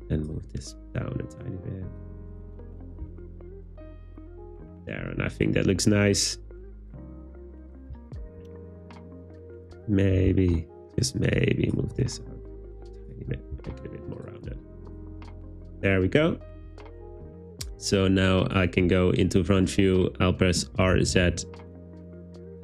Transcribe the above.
and move this down a tiny bit. There, and I think that looks nice. Maybe, just maybe move this up a tiny bit, make it a bit more rounded. There we go. So now I can go into front view, I'll press RZ